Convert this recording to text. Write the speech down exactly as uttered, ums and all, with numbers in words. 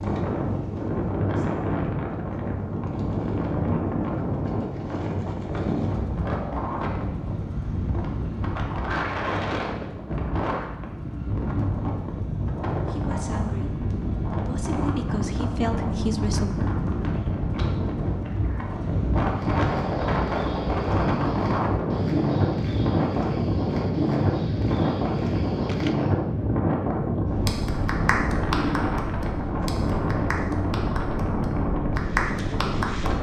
Felt his wrestle.